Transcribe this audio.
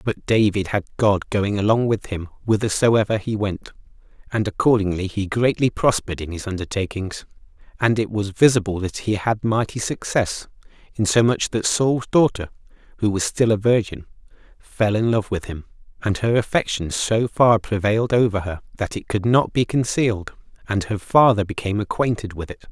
But David had God going along with him whithersoever he went, and accordingly he greatly prospered in his undertakings. And it was visible that he had mighty success, insomuch that Saul's daughter, who was still a virgin, fell in love with him, and her affection so far prevailed over her that it could not be concealed, and her father became acquainted with it.